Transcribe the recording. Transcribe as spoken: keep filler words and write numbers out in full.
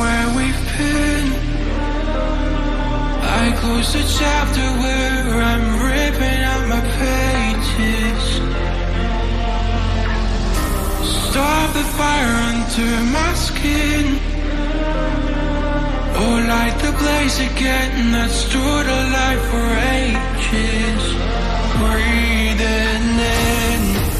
where we've been. I close the chapter where I'm ripping out my pages. Stop the fire under my skin. Oh, light the blaze again that stood alive for ages. Breathing in.